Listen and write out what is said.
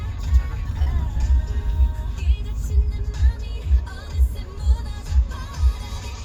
(no speech)